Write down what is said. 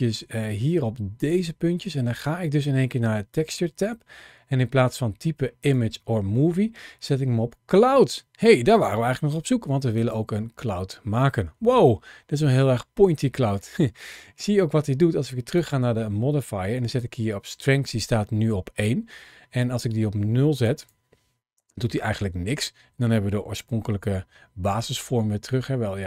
hier op deze puntjes en dan ga ik dus in één keer naar het Texture tab. En in plaats van type image or movie zet ik hem op clouds. Hey, daar waren we eigenlijk nog op zoek, want we willen ook een cloud maken. Wow, dit is een heel erg pointy cloud. Zie je ook wat hij doet als ik weer terug ga naar de modifier en dan zet ik hier op strength, die staat nu op 1. En als ik die op 0 zet, doet hij eigenlijk niks. En dan hebben we de oorspronkelijke basisvorm weer terug. Hè? Wel, ja,